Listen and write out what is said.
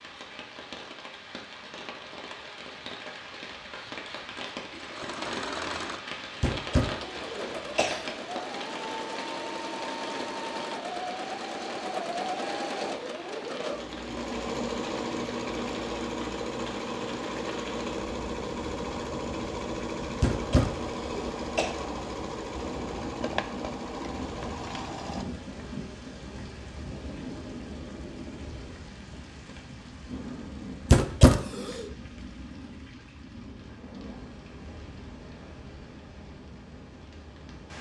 (no speech)